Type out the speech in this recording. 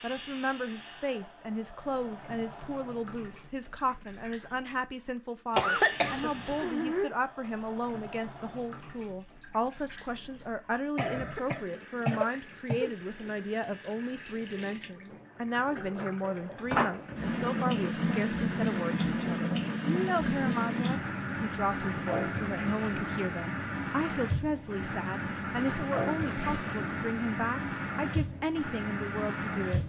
Let us remember his face and his clothes and his poor little boots, his coffin and his unhappy sinful father, and how boldly he stood up for him alone against the whole school. All such questions are utterly inappropriate for a mind created with an idea of only 3 dimensions. And now I've been here more than 3 months, and so far we have scarcely said a word to each other. You know, Karamazov," he dropped his voice so that no one could hear them, "I feel dreadfully sad, and if it were only possible to bring him back, I'd give anything in the world to do it.